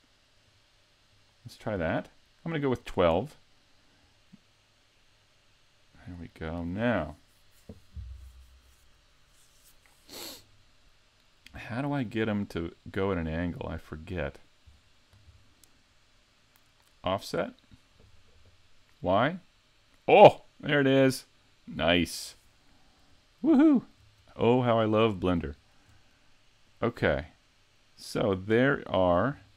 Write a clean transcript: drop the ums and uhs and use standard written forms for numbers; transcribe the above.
Let's try that. I'm going to go with 12. There we go. Now, how do I get them to go at an angle? I forget. Offset. Y. Oh, there it is. Nice. Woohoo. Oh, how I love Blender. Okay. So there are